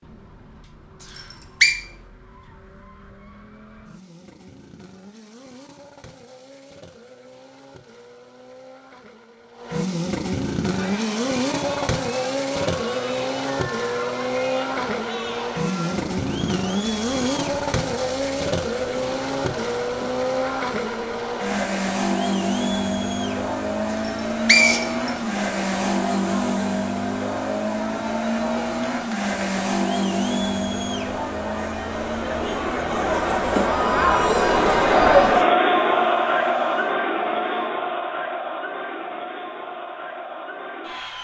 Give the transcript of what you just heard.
(no speech)